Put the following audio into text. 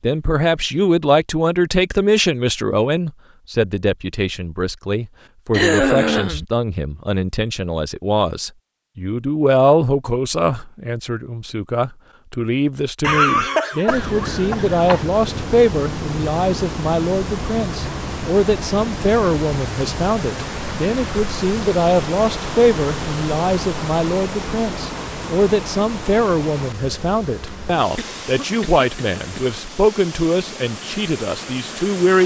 "Then perhaps you would like to undertake the mission, Mr. Owen," said the deputation briskly, for the reflection stung him, unintentional as it was. "You do well, Hokosa," answered Umsuka, "to leave this to me." "Then it would seem that I have lost favor in the eyes of my lord the prince, or that some fairer woman has found it. Then it would seem that I have lost favor in the eyes of my lord the prince, or that some fairer woman has found it. Now, that you white man, who have spoken to us and cheated us these 2 weary